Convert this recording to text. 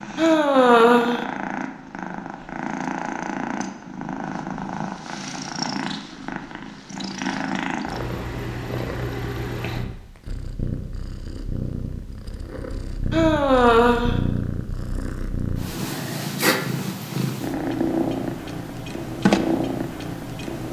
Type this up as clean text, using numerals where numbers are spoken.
(no speech)